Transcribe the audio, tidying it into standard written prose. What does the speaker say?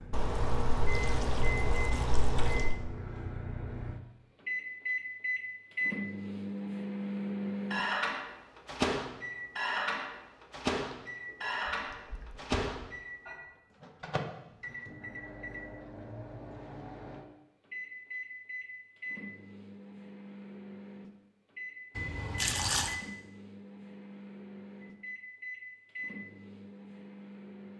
(no speech)